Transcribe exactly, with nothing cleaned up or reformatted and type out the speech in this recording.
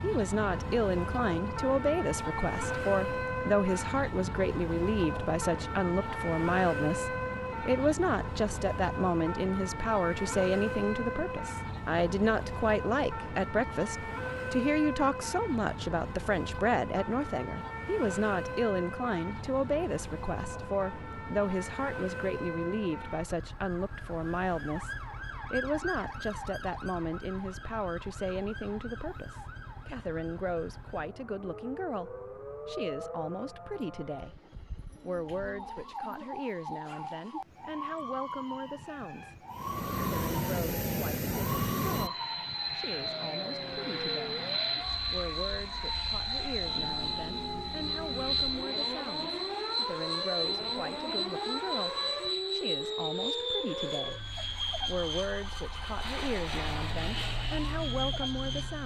He was not ill-inclined to obey this request, for, though his heart was greatly relieved by such unlooked-for mildness, it was not just at that moment in his power to say anything to the purpose. "I did not quite like, at breakfast, to hear you talk so much about the French bread at Northanger." He was not ill-inclined to obey this request, for, though his heart was greatly relieved by such unlooked-for mildness, it was not just at that moment in his power to say anything to the purpose. "Catherine grows quite a good-looking girl. She is almost pretty today," were words which caught her ears now and then, and how welcome were the sounds. "Catherine grows quite a good-looking girl. She is almost pretty today," were words which caught her ears now and then, and how welcome were the sounds. "Catherine grows quite a good-looking girl. She is almost pretty today," were words which caught her ears now and then, and how welcome were the sounds.